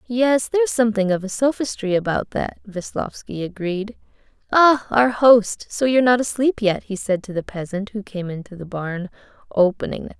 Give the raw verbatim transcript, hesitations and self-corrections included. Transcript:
Yes, there's something of a sophistry about that, Veslovsky agreed. Ah, our host, so you're not asleep yet, he said to the peasant who came into the barn, opening the